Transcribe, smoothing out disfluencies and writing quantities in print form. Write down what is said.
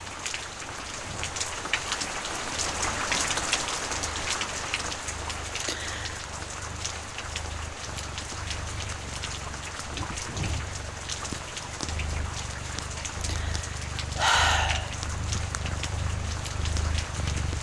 (no speech)